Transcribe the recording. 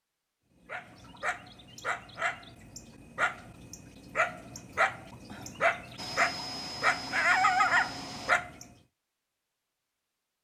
(no speech)